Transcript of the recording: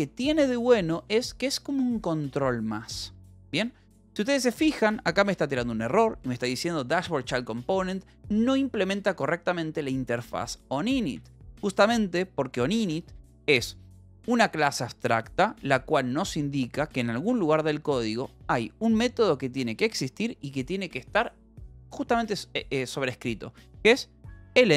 que tiene de bueno es que es como un control más. Bien, si ustedes se fijan, acá me está tirando un error y me está diciendo Dashboard Child Component no implementa correctamente la interfaz onInit. Justamente porque onInit es una clase abstracta, la cual nos indica que en algún lugar del código hay un método que tiene que existir y que tiene que estar justamente sobrescrito, que es el